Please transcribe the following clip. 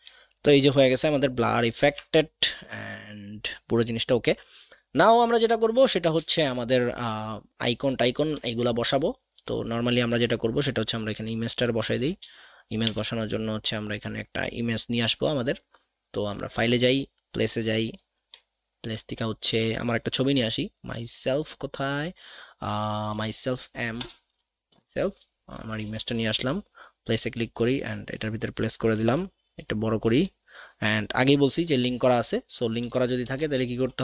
তো এই যে হয়ে গেছে আমাদের ব্লার ইফেক্টেড অ্যান্ড পুরো জিনিসটা ওকে। নাও আমরা যেটা করব সেটা হচ্ছে আমাদের আইকন এইগুলা বসাবো। তো নর্মালি আমরা যেটা করব সেটা হচ্ছে আমরা এখানে ইমেজটার বসাই দিই। ইমেজ বসানোর জন্য হচ্ছে আমরা এখানে একটা ইমেজ নিয়ে আসবো আমাদের। তো আমরা ফাইলে যাই, প্লেসে যাই, প্লেস থেকে হচ্ছে আমার একটা ছবি নিয়ে আসি। মাইসেলফ কোথায়, মাইসেলফ আমার ইমেজটা নিয়ে আসলাম, প্লেসে ক্লিক করি অ্যান্ড এটার ভিতরে প্লেস করে দিলাম, একটু বড় করি। অ্যান্ড আগেই বলছি যে লিঙ্ক করা আছে, সো লিঙ্ক করা যদি থাকে তাহলে কি করতে